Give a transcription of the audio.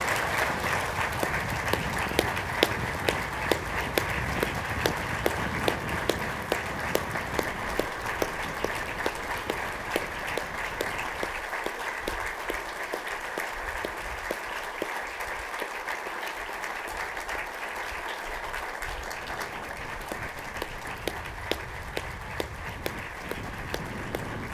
(no speech)